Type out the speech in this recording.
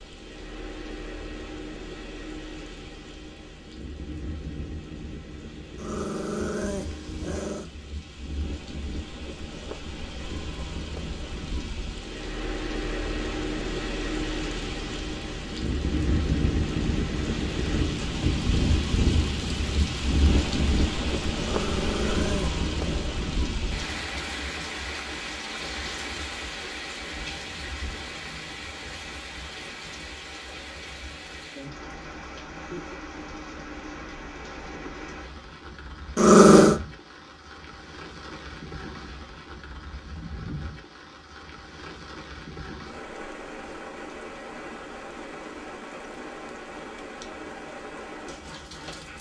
(no speech)